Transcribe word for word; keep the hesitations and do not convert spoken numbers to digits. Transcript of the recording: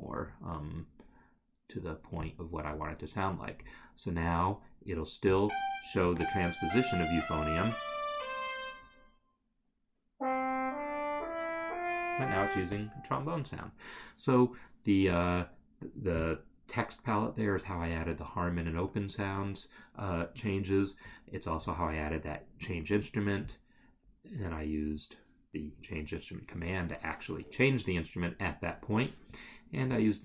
more um, to the point of what I want it to sound like. So now it'll still show the transposition of euphonium, but now it's using a trombone sound. So the uh, the text palette there is how I added the Harmon and open sounds uh, changes. It's also how I added that change instrument, and I used the change instrument command to actually change the instrument at that point. And I used